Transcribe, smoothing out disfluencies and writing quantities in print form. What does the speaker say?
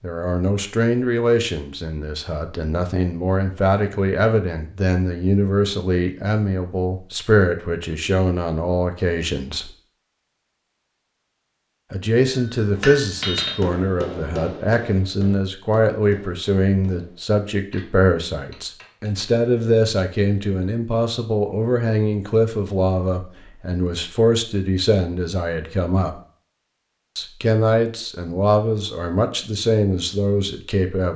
There are no strained relations in this hut, and nothing more emphatically evident than the universally amiable spirit which is shown on all occasions. Adjacent to the physicist corner of the hut, Atkinson is quietly pursuing the subject of parasites. Instead of this, I came to an impossible overhanging cliff of lava and was forced to descend as I had come up. Kenytes and lavas are much the same as those at Cape Evans.